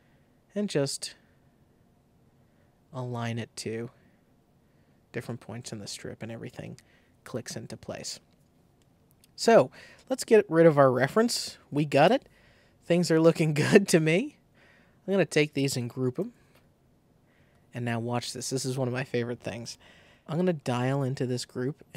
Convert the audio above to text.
and just align it to different points in the strip, and everything clicks into place. So let's get rid of our reference. We got it. Things are looking good to me. I'm going to take these and group them. And now watch this. This is one of my favorite things. I'm going to dial into this group